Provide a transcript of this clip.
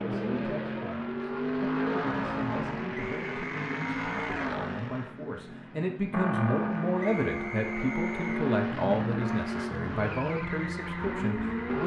And it becomes more and more evident that people can collect all that is necessary by voluntary subscription